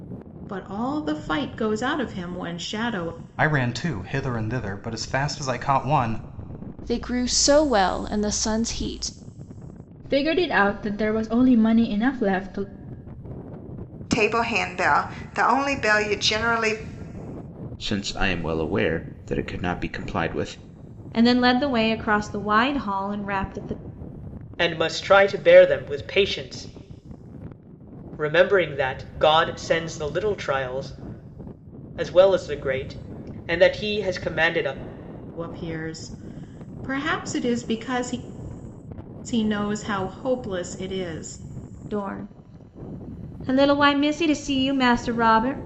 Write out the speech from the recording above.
But all the fight goes out of him when Shadow... I ran too, hither and thither, but as fast as I caught one... They grew so well in the sun's heat. Figured it out that there was only money enough left to... Table handbell, the only bell you generally... Since I am well aware that it could not be complied with. And then led the way across the wide hall and rapped at the... And must try to bear them with patience, remembering that God sends the little trials as well as the great, and that he has commanded us. Who appears. Perhaps it is because he knows how hopeless it is. Door. A little white missy to see you, Master Robert.